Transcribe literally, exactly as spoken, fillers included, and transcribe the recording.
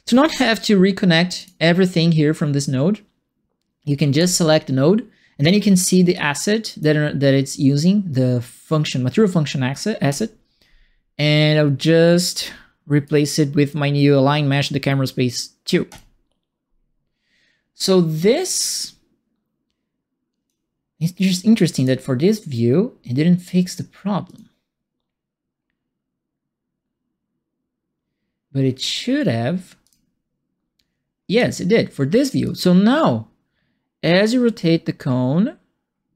To not have to reconnect everything here from this node, you can just select the node, and then you can see the asset that, are, that it's using, the function, material function asset, asset. And I'll just replace it with my new align mesh the camera space two. So this, it's just interesting that for this view, it didn't fix the problem. But it should have. Yes, it did for this view. So now, as you rotate the cone,